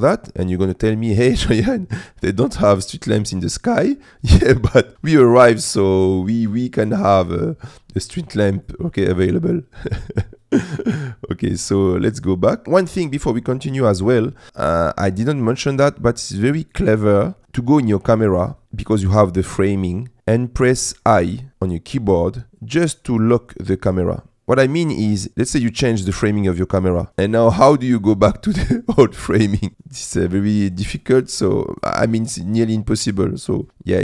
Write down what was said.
that, and you're going to tell me, hey, Cheyenne, they don't have street lamps in the sky. Yeah, but we arrived, so we can have a street lamp, okay, available. Okay, so let's go back. One thing before we continue as well, I didn't mention that, but it's very clever to go in your camera because you have the framing and press I on your keyboard just to lock the camera. What I mean is, let's say you change the framing of your camera, and now how do you go back to the old framing? It's very difficult, so I mean it's nearly impossible. So yeah,